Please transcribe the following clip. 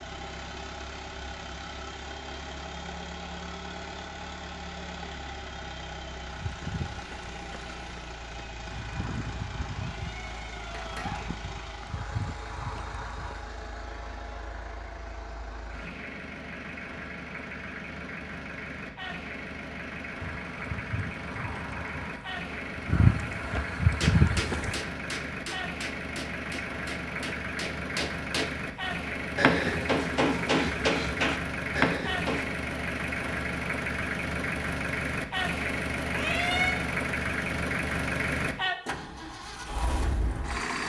(no speech)